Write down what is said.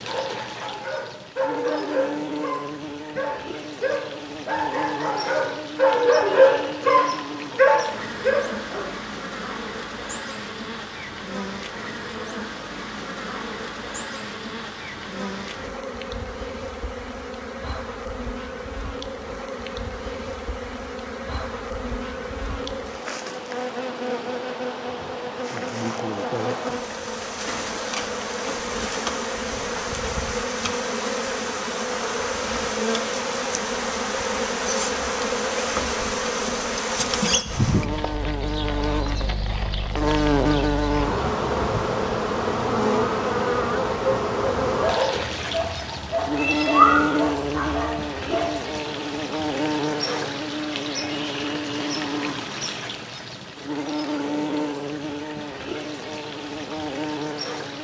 (no speech)